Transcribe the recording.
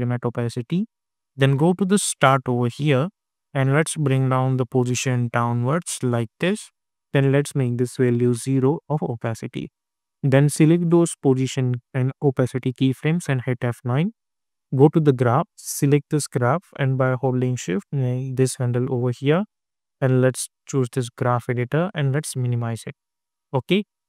matte opacity. Then go to the start over here and let's bring down the position downwards like this. Then let's make this value 0 of opacity. Then select those position and opacity keyframes and hit F9. Go to the graph, select this graph, and by holding shift, this handle over here, and let's choose this graph editor and let's minimize it. Okay,